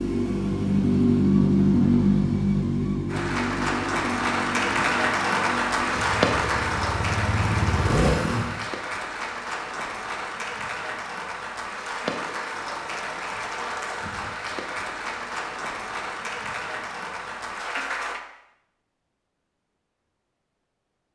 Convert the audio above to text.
(no speech)